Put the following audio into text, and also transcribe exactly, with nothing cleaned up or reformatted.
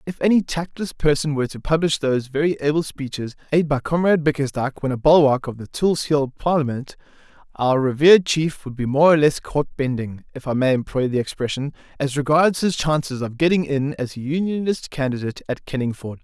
If any tactless person were to publish those very able speeches made by Comrade Bickersdyke when a bulwark of the Tulse Hill Parliament, our revered chief would be more or less caught bending, if I may employ the expression, as regards his chances of getting in as a Unionist candidate at Kenningford.